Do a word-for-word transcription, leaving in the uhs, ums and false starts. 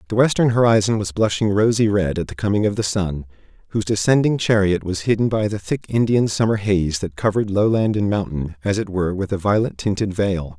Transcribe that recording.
The western horizon was blushing rosy red at the coming of the sun, whose descending chariot was hidden by the thick Indian summer haze that covered lowland and mountain, as it were, with a violet-tinted veil.